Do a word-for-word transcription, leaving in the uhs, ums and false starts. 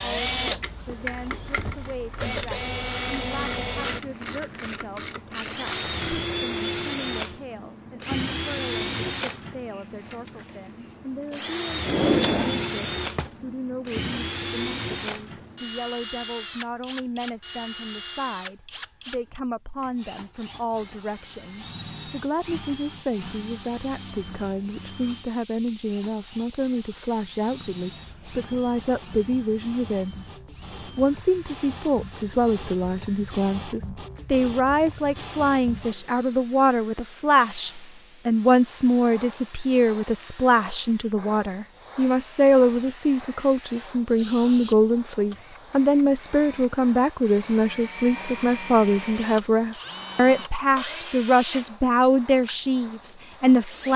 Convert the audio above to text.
The van slipped away from the wreck, and the lads had to exert themselves to catch up, twisting and turning their tails, and unfurling the thick sail of their dorsal fin. And there was who do no way east domestically. The yellow devils not only menace them from the side, they come upon them from all directions. The gladness in his face is of that active kind which seems to have energy enough not only to flash outwardly, but to light up busy vision within. One seemed to see thoughts as well as delight in his glances. They rise like flying fish out of the water with a flash, and once more disappear with a splash into the water. You must sail over the sea to Colchis and bring home the golden fleece, and then my spirit will come back with it, and I shall sleep with my fathers and to have rest. Ere it passed, the rushes bowed their sheaves, and the